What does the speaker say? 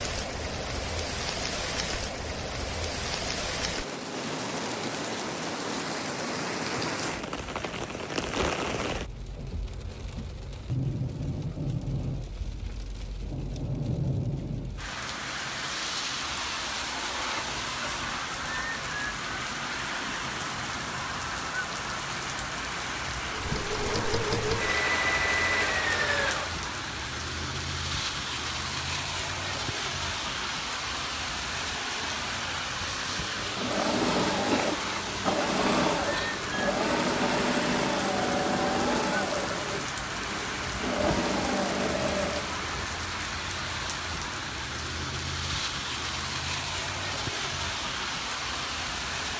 (no speech)